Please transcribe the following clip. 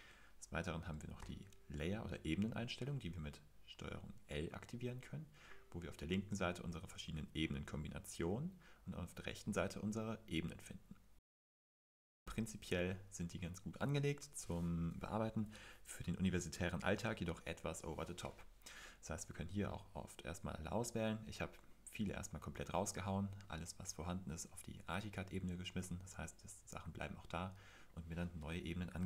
Des Weiteren haben wir noch die Layer- oder Ebeneneinstellung, die wir mit STRG L aktivieren können, wo wir auf der linken Seite unsere verschiedenen Ebenenkombinationen und auf der rechten Seite unsere Ebenen finden. Prinzipiell sind die ganz gut angelegt zum Bearbeiten, für den universitären Alltag jedoch etwas over the top. Das heißt, wir können hier auch oft erstmal alle auswählen. Ich habe viele erstmal komplett rausgehauen, alles was vorhanden ist auf die Archicad-Ebene geschmissen. Das heißt, die Sachen bleiben auch da und mir dann neue Ebenen angezeigt.